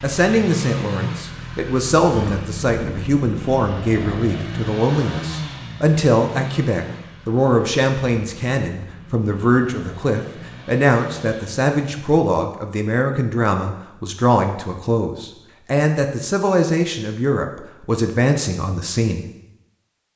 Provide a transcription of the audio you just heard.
Ascending the St. Lawrence, it was seldom that the sight of a human form gave relief to the loneliness, until at Quebec the roar of Champlain's cannon from the verge of the cliff announced that the savage prologue of the American drama was drawing to a close, and that the civilization of Europe was advancing on the scene.